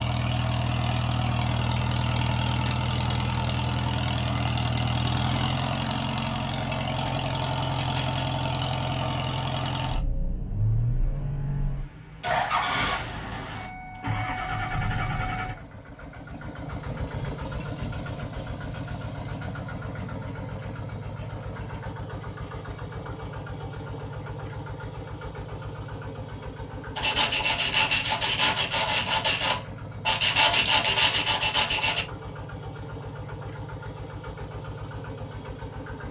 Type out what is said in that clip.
(no speech)